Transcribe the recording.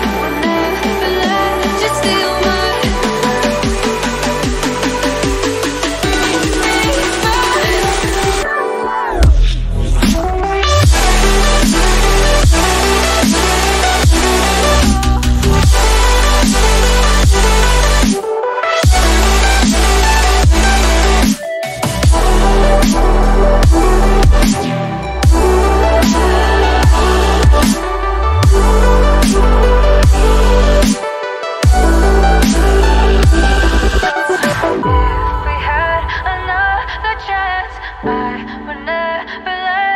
(no speech)